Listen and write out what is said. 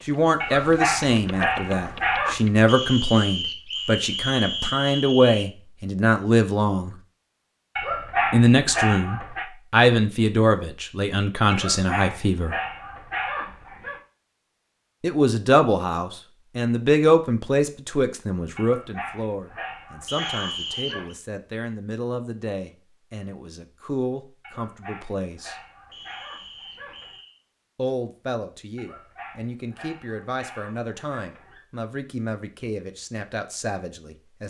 She weren't ever the same after that. She never complained, but she kind of pined away and did not live long. In the next room, Ivan Fyodorovich lay unconscious in a high fever. It was a double house, and the big open place betwixt them was roofed and floored, and sometimes the table was set there in the middle of the day, and it was a cool, comfortable place. Old fellow to you, and you can keep your advice for another time, Mavriky Mavrikyevich snapped out savagely, as